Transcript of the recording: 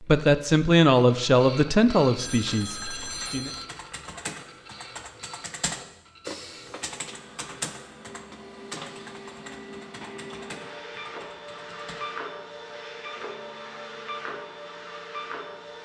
But that's simply an olive shell of the tent olive species.